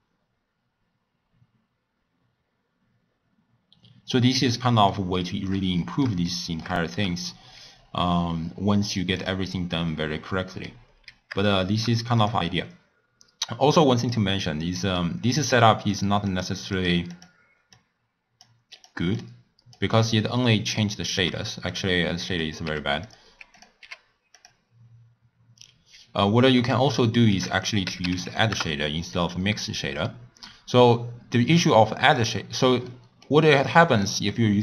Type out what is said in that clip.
So this is kind of a way to really improve these entire things once you get everything done very correctly. But this is kind of idea. Also, one thing to mention is this setup is not necessarily good because it only changed the shaders. Actually, the shader is very bad. What you can also do is actually to use add shader instead of mix shader. So the issue of add shader. So what happens if you use